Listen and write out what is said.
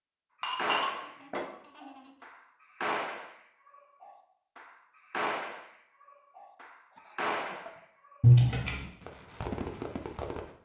(no speech)